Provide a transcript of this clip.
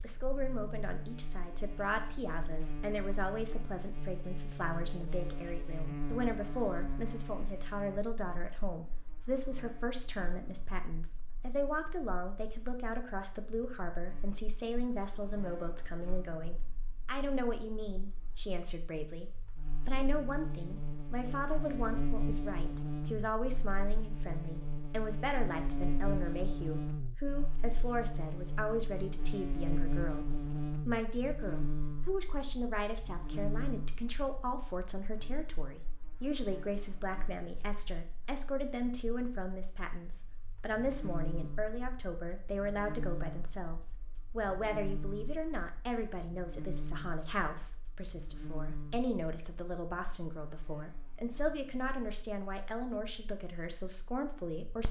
The schoolroom opened on each side to broad piazzas, and there was always the pleasant fragrance of flowers in the big, airy room. The winter before, Mrs. Fulton had taught her little daughter at home, so this was her first term at Miss Patten's. As they walked along, they could look out across the blue harbor and see sailing vessels and rowboats coming and going. "I don't know what you mean," she answered bravely, "but I know one thing. My father would want what was right." She was always smiling and friendly, and was better liked than Eleanor Mayhew, who, as Flora said, was always ready to tease the younger girls. "My dear girl, who would question the right of South Carolina to control all forts on her territory?" Usually Grace's black mammy, Esther, escorted them to and from Miss Patten's, but on this morning in early October they were allowed to go by themselves. "Well, whether you believe it or not, everybody knows that this is a haunted house," persisted Flora. Any notice of the little Boston girl before, and Sylvia could not understand why Eleanor should look at her so scornfully or